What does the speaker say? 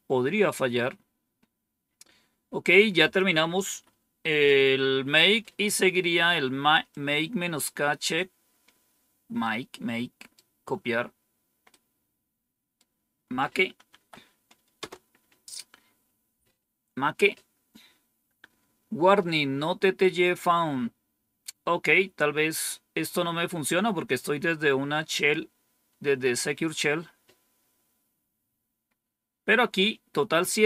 podría fallar. Ok, ya terminamos el make y seguiría el make -k check. Make, copiar. Make. Warning, no TTY found. Ok, tal vez esto no me funciona porque estoy desde una shell, desde Secure Shell. Pero aquí, total 7.